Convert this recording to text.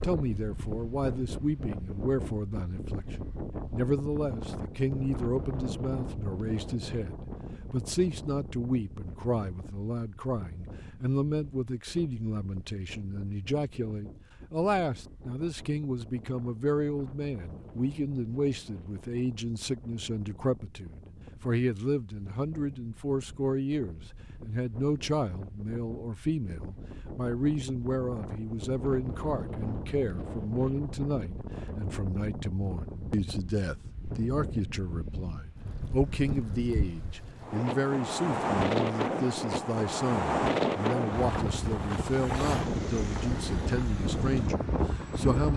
Tell me, therefore, why this weeping, and wherefore thine affliction? Nevertheless the king neither opened his mouth nor raised his head, but ceased not to weep and cry with a loud crying, and lament with exceeding lamentation, and ejaculate, Alas! Now this king was become a very old man, weakened and wasted with age and sickness and decrepitude. For he had lived 180 years, and had no child, male or female, by reason whereof he was ever in cart and care from morning to night, and from night to morn. To death. The archiater replied, O king of the age, in very sooth we know that this is thy son, and thou wottest that we fail not with diligence attending a stranger. So how